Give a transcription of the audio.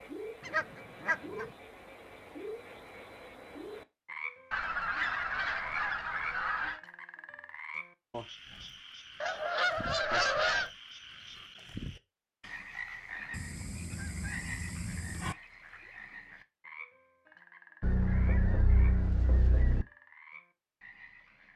(no speech)